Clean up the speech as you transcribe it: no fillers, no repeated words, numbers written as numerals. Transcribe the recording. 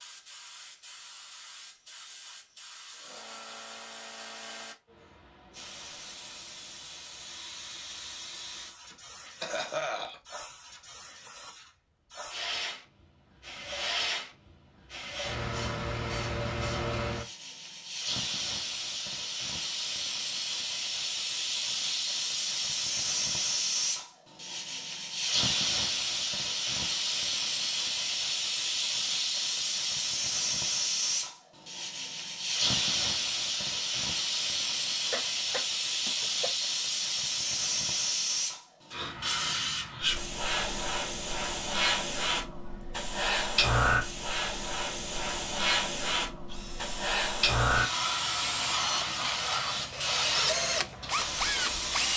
(no speech)